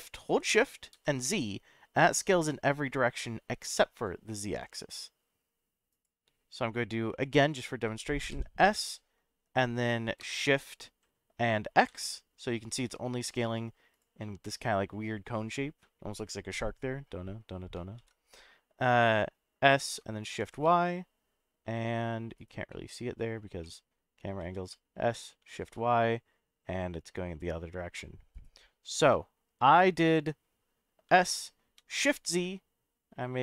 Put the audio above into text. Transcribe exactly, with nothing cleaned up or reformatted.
shift, hold shift and Z, and that scales in every direction except for the Z-axis. So I'm going to do, again, just for demonstration, S, and then shift and X. So you can see it's only scaling in this kind of like weird cone shape. Almost looks like a shark there. Don't know, don't know, don't know. Uh, S, and then shift Y, and you can't really see it there because camera angles. S, shift Y, and it's going in the other direction. So I did S, shift Z, I made